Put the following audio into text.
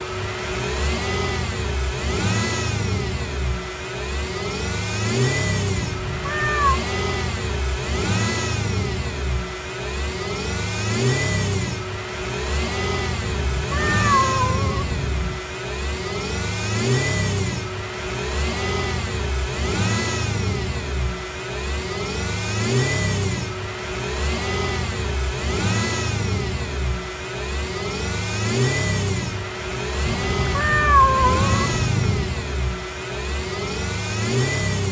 (no speech)